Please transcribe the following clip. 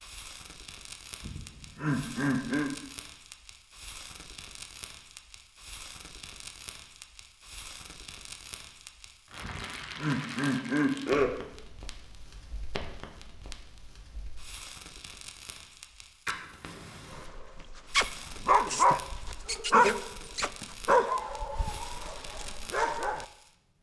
(no speech)